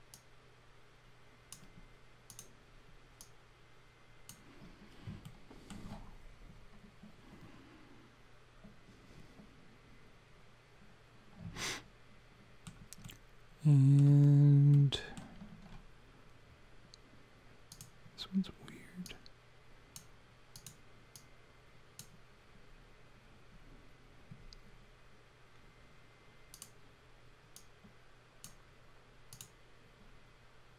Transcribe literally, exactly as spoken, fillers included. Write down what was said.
And this one's weird.